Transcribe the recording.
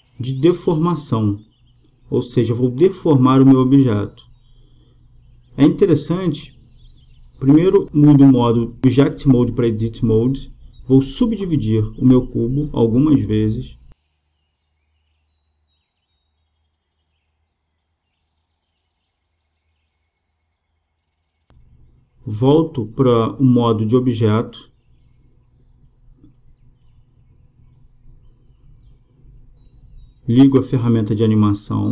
de deformação, ou seja, eu vou deformar o meu objeto. É interessante, primeiro mudo o modo Object Mode para Edit Mode, vou subdividir o meu cubo algumas vezes. Volto para o modo de objeto. Ligo a ferramenta de animação.